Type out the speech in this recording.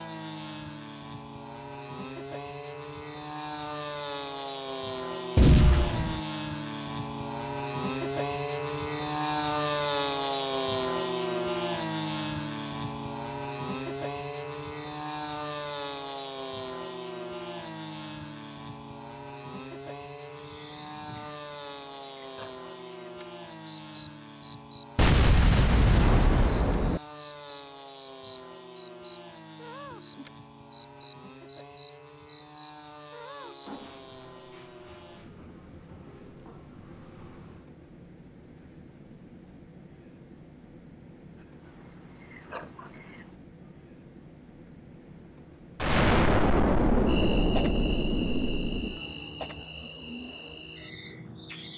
(no speech)